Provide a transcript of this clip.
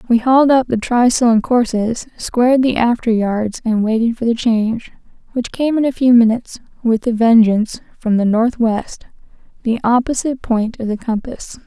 We hauled up the tri-cylind courses, squared the after yards, and waited for the change, which came in a few minutes, with a vengeance, from the northwest, the opposite point of the compass.